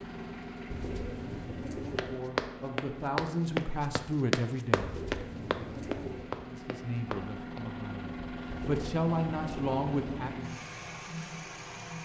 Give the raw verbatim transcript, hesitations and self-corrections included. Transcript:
or of the thousands who pass through it every day. His neighbor left behind. But shall I not long with happiness